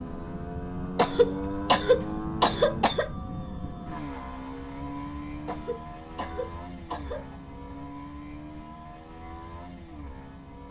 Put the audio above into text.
(no speech)